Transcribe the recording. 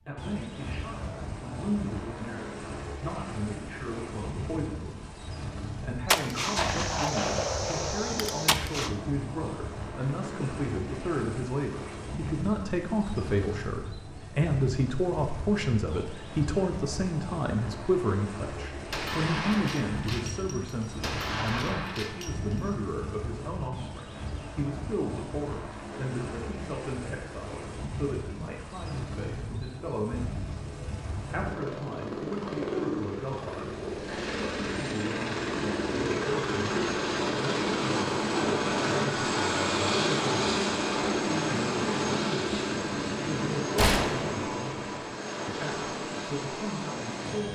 At many key shots, wounded nerves, not to make sure which one was poisoned. And having complex wounds, he carried it on his shoulder to his brother, and thus completed the third of his labors. He could not take off the fatal shirt, and as he tore off portions of it, he tore at the same time his quivering flesh. When he came again to his sober senses, and learned that he was the murderer of his own offspring, he was filled with horror, and betook himself into exile, so that he might hide his face from his fellow men. After a time, he went to the oracle of Delphi.